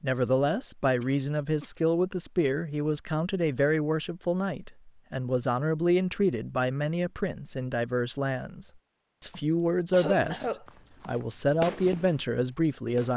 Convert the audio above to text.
Nevertheless, by reason of his skill with the spear, he was counted a very worshipful knight, and was honorably entreated by many a prince in divers lands. As few words are best, I will set out the adventure as briefly as